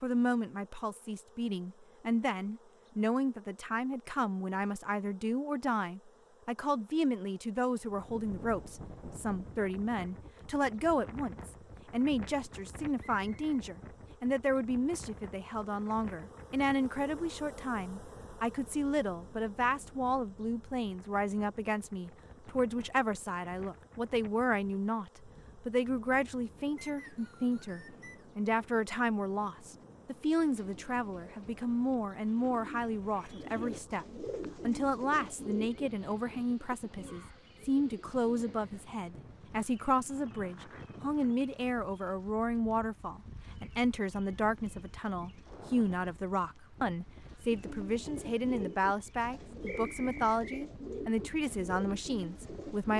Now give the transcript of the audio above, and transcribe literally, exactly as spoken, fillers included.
For the moment my pulse ceased beating, and then, knowing that the time had come when I must either do or die, I called vehemently to those who were holding the ropes, some thirty men, to let go at once, and made gestures signifying danger, and that there would be mischief if they held on longer. In an incredibly short time, I could see little but a vast wall of blue plains rising up against me, towards whichever side I looked. What they were I knew not, but they grew gradually fainter and fainter, and after a time were lost. The feelings of the traveler have become more and more highly wrought at every step, until at last the naked and overhanging precipices seem to close above his head, as he crosses a bridge hung in mid-air over a roaring waterfall, and enters on the darkness of a tunnel hewn out of the rock. None, save the provisions hidden in the ballast bags, the books of mythology, and the treatises on the machines, with my